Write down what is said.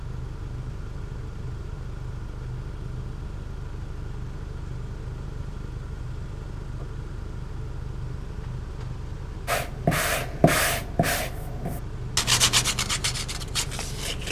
(no speech)